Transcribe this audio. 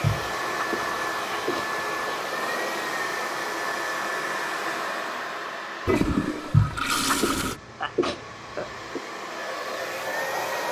(no speech)